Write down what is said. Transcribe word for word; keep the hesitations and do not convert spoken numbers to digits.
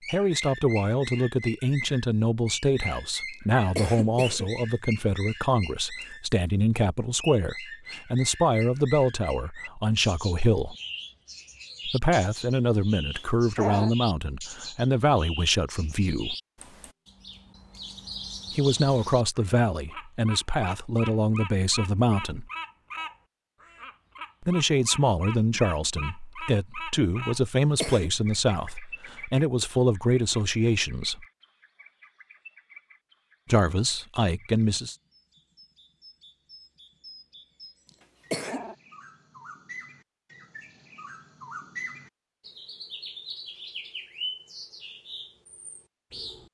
Harry stopped a while to look at the ancient and noble State House, now the home also of the Confederate Congress, standing in Capitol Square, and the spire of the bell tower on Shockoe Hill. The path, in another minute, curved around the mountain, and the valley was shut from view. He was now across the valley, and his path led along the base of the mountain. Then a shade smaller than Charleston, it, too, was a famous place in the South, and it was full of great associations. Jarvis, Ike, and Missus